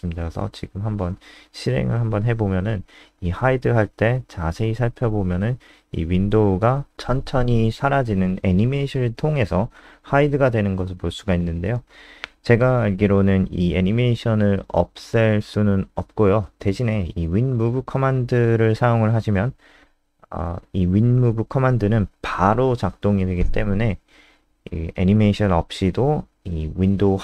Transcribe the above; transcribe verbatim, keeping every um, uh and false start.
되어서 지금 한번 실행을 한번 해보면은 이 하이드 할 때 자세히 살펴보면은 이 윈도우가 천천히 사라지는 애니메이션을 통해서 하이드가 되는 것을 볼 수가 있는데요. 제가 알기로는 이 애니메이션을 없앨 수는 없고요. 대신에 이 윈무브 커맨드를 사용을 하시면 어, 이 윈무브 커맨드는 바로 작동이 되기 때문에 이 애니메이션 없이도 이 윈도우